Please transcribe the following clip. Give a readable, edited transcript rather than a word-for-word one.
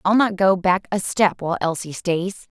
I'll not go back a step while Elsie stays.